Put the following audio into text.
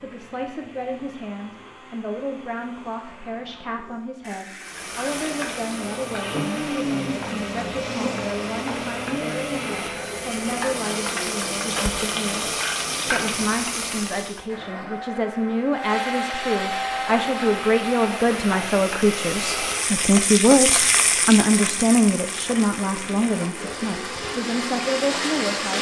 With the slice of bread in his hand and the little brown cloth parish cap on his head, Oliver was then led away and put in the wretched home where one time buried his life and never lighted the funeral because of me. But with my system's education, which is as new as it is true, I shall do a great deal of good to my fellow creatures. I think you would, on the understanding that it should not last longer than 6 months. It was inseparable from the workhouse.